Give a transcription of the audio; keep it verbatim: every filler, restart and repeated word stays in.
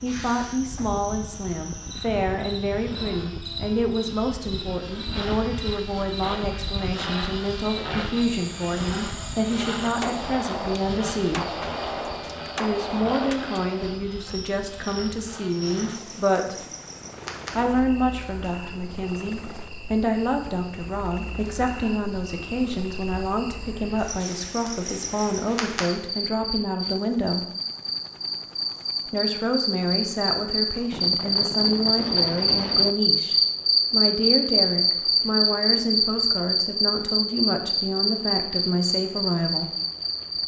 He thought me small and slim, fair and very pretty, and it was most important, in order to avoid long explanations and mental confusion for him, that he should not at present be undeceived. "It is more than kind of you to suggest coming to see me, but I learn much from Doctor Mackenzie, and I love Doctor Rob, excepting on those occasions when I long to pick him up by the scruff of his fawn overcoat and drop him out of the window." Nurse Rosemary sat with her patient in the sunny library at Gleneesh. "My dear Derek, my wires and postcards have not told you much beyond the fact of my safe arrival.